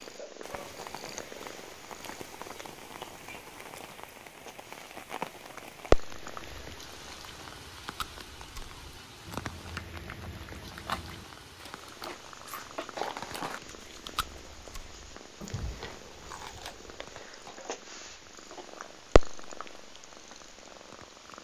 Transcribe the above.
(no speech)